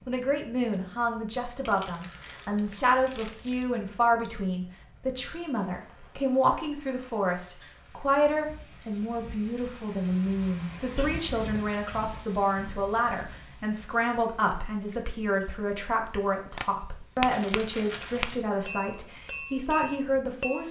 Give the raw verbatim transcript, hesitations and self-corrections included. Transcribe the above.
When the great moon hung just above them, and the shadows were few and far between, the Tree Mother came walking through the forest, quieter and more beautiful than the moon. The three children ran across the barn to a ladder, and scrambled up and disappeared through a trap door at the top. As Ivra and the witches drifted out of sight, he thought he heard the forest